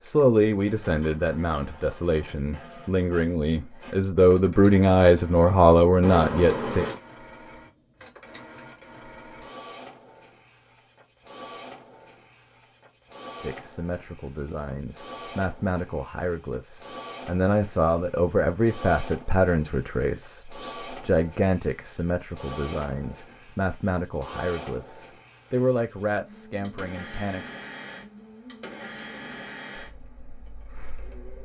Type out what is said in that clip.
Slowly we descended that mount of desolation, lingeringly, as though the brooding eyes of Norhala were not yet sated. Symmetrical designs, mathematical hieroglyphs, and then I saw that over every facet patterns were traced. Gigantic symmetrical designs, mathematical hieroglyphs. They were like rats scampering in panic.